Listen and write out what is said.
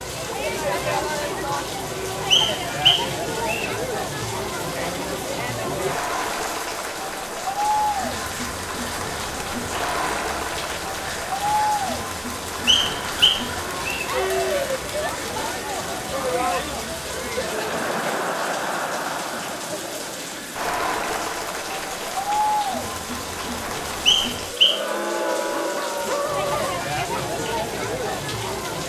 (no speech)